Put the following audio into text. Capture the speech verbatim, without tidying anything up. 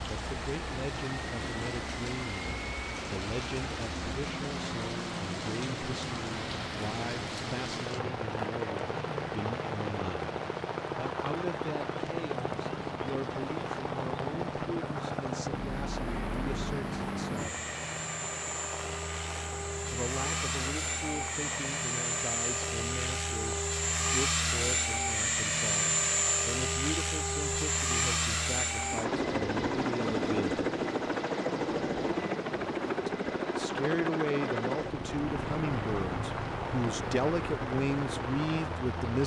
but the great legend of the Mediterranean, the legend of traditional song and grave history, lives fascinating and immortal beneath my mind. But out of that chaos, your belief in your own prudence and sagacity reasserts itself. The lack of a little cool thinking in our guides and masters, this course and often falls, and the beautiful simplicity has been sacrificed for the other good. Scared away the multitude of hummingbirds, whose delicate wings wreathed with the